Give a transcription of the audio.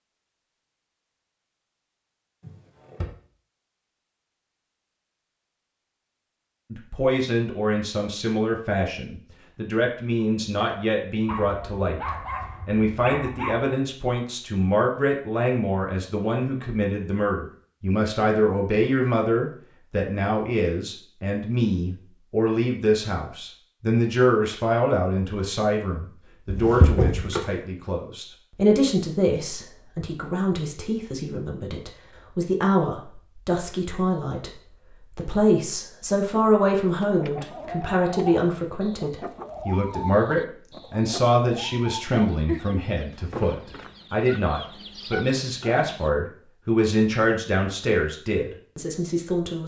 Poisoned, or in some similar fashion, the direct means not yet being brought to light. And we find that the evidence points to Margaret Langmore as the one who committed the murder. You must either obey your mother that now is, and me, or leave this house. Then the jurors filed out into a side room, the door to which was tightly closed. In addition to this, and he ground his teeth as he remembered it, was the hour, dusky twilight. The place, so far away from home and comparatively unfrequented. He looked at Margaret and saw that she was trembling from head to foot. I did not, but Mrs. Gaspard, who was in charge downstairs, did. As Mrs. Thornton